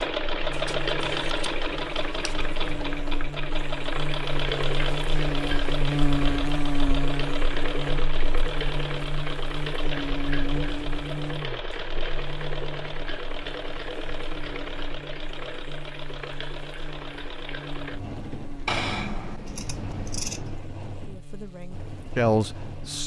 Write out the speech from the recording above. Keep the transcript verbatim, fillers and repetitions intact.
Shells